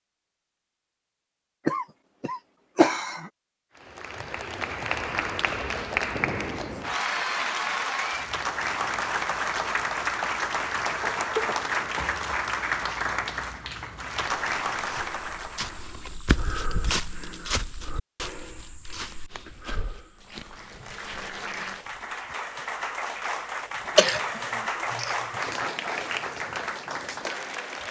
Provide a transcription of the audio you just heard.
(no speech)